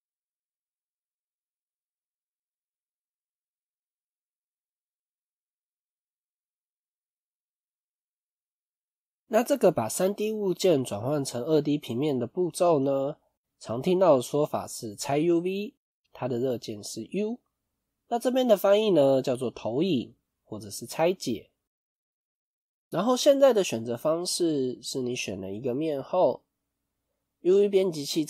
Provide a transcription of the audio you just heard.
那这个把 3D 物件转换成 2D 平面的步骤呢，常听到的说法是拆 UV， 它的热键是 U， 那这边的翻译呢叫做投影或者是拆解。然后现在的选择方式是你选了一个面后，UV 编辑器